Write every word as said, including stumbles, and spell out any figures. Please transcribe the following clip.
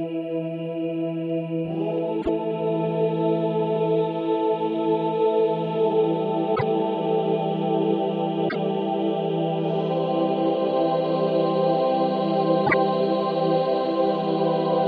(no speech)